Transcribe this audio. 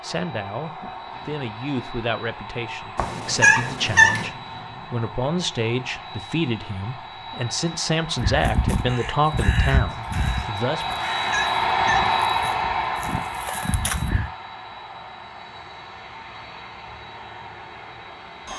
Sandow, then a youth without reputation, accepted the challenge, went upon the stage, defeated him, and since Samson's act had been the talk of the town, thus